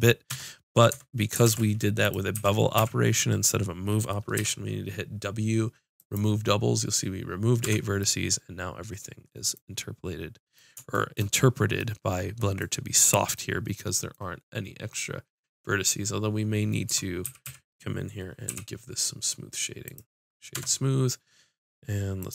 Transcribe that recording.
bit. But because we did that with a bevel operation instead of a move operation, we need to hit W, remove doubles. You'll see we removed 8 vertices, and now everything is interpreted by Blender to be soft here because there aren't any extra vertices, although we may need to come in here and give this some smooth shading. Shade smooth, and let's